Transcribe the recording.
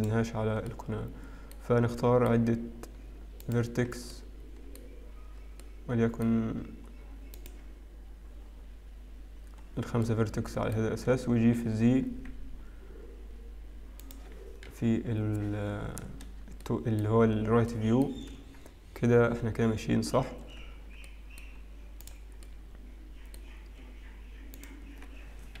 منهاش على الكنان، فنختار عدة فيرتكس وليكن 5 فيرتكس على هذا الأساس، ويجي في الزي في اللي هو الرايت فيو. كده احنا كده ماشيين صح.